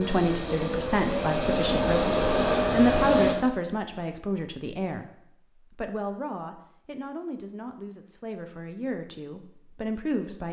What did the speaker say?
20 to 30% by sufficient roasting, and the powder suffers much by exposure to the air. But while raw, it not only does not lose its flavor for a year or two, but improves by